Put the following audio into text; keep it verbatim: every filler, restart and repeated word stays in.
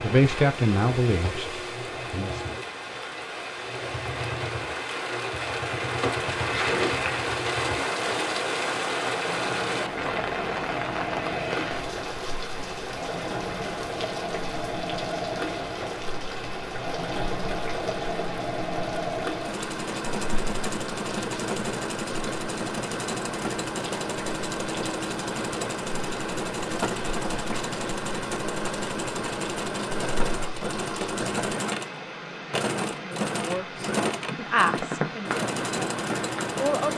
The base captain now believes. Ask. Well,